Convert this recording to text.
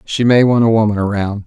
She may want a woman around.